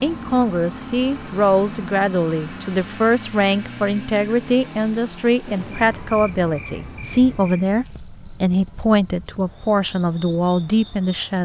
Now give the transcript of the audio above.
In Congress, he rose gradually to the first rank for integrity, industry, and practical ability. See over there? And he pointed to a portion of the wall deep in the shadow.